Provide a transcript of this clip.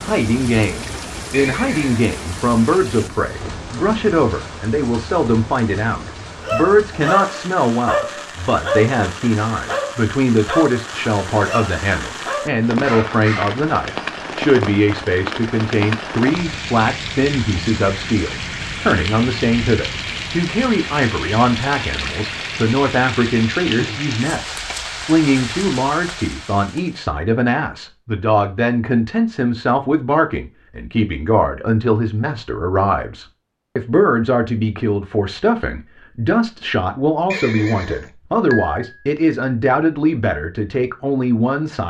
Hiding game. In hiding game from birds of prey, brush it over and they will seldom find it out. Birds cannot smell well, but they have keen eyes. Between the tortoise shell part of the handle and the metal frame of the knife should be a space to contain 3 flat, thin pieces of steel, turning on the same pivot. To carry ivory on pack animals, the North African traders use nets, flinging 2 large teeth on each side of an ass. The dog then contents himself with barking and keeping guard until his master arrives. If birds are to be killed for stuffing, dust shot will also be wanted. Otherwise, it is undoubtedly better to take only one side